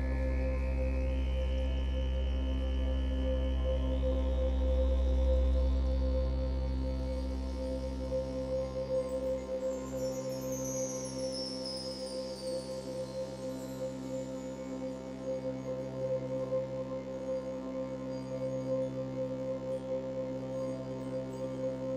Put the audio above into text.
(no speech)